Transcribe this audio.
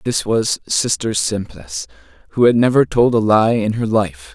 This was Sister Simplice, who had never told a lie in her life.